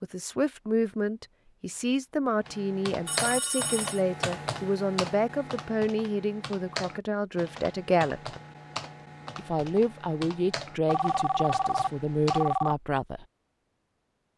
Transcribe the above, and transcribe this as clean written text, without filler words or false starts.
With a swift movement, he seized the martini, and 5 seconds later he was on the back of the pony heading for the Crocodile Drift at a gallop. "If I live, I will yet drag you to justice for the murder of my brother."